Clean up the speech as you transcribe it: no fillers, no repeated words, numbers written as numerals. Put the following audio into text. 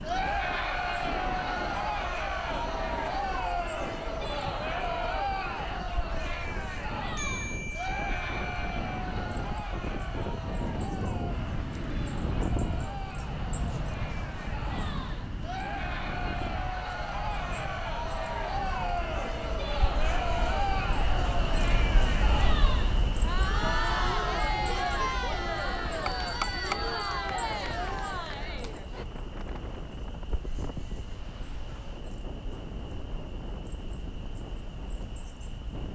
(no speech)